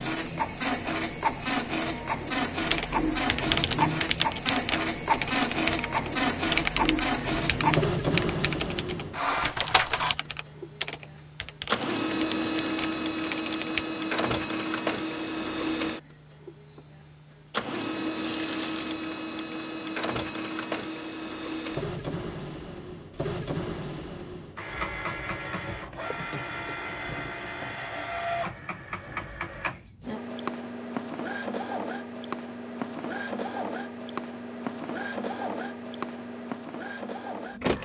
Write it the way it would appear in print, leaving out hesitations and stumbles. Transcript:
(no speech)